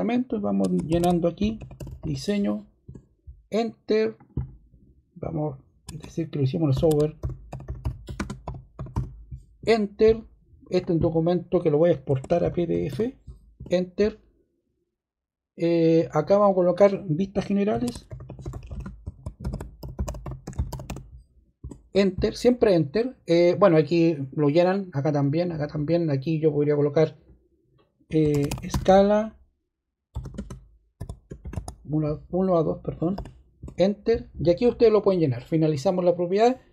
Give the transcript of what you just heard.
Vamos llenando aquí diseño, enter, vamos a decir que lo hicimos en el software, enter, este es un documento que lo voy a exportar a PDF, enter, acá vamos a colocar vistas generales, enter, siempre enter, bueno, aquí lo llenan, acá también, aquí yo podría colocar escala 1 a 2, perdón, enter, y aquí ustedes lo pueden llenar. Finalizamos la propiedad